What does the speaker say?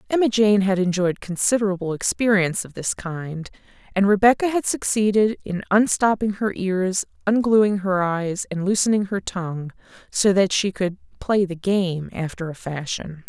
Emma Jane had enjoyed considerable experience of this kind, and Rebecca had succeeded in unstopping her ears, ungluing her eyes, and loosening her tongue, so that she could play the game after a fashion.